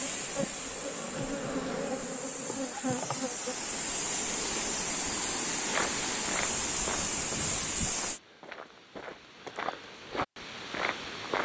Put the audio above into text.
(no speech)